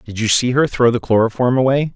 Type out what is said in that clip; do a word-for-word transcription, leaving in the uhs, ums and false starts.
Did you see her throw the chloroform away?